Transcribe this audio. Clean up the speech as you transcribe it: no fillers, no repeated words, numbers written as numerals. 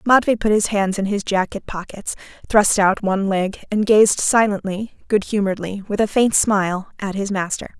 Matvey put his hands in his jacket pockets, thrust out one leg, and gazed silently, good-humoredly, with a faint smile, at his master.